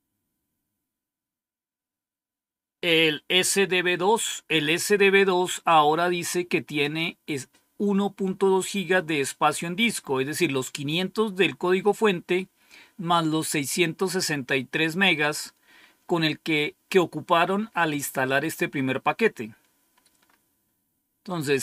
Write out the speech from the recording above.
El SDB2 ahora dice que tiene 1.2 GB de espacio en disco, es decir, los 500 del código fuente más los 663 megas con el que ocuparon al instalar este primer paquete. Entonces,